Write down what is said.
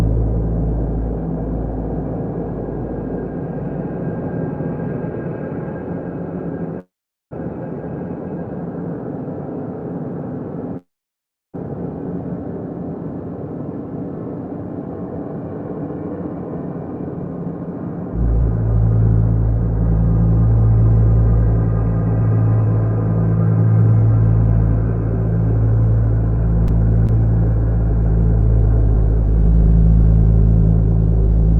(no speech)